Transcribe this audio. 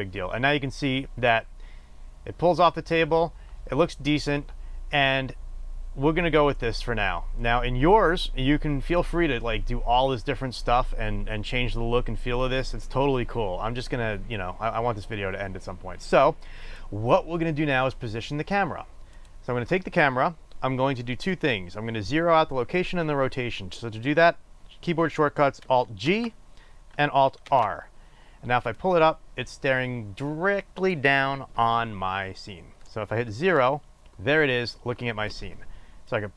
big deal. And now you can see that it pulls off the table, it looks decent, and we're gonna go with this for now. Now in yours, you can feel free to like do all this different stuff and change the look and feel of this. It's totally cool. I'm just gonna, you know, I want this video to end at some point. So what we're gonna do now is position the camera. So I'm gonna take the camera, I'm going to do two things. I'm gonna zero out the location and the rotation. So to do that, keyboard shortcuts, Alt-G and Alt-R. And now if I pull it up, it's staring directly down on my scene. So if I hit 0, there it is looking at my scene. So I can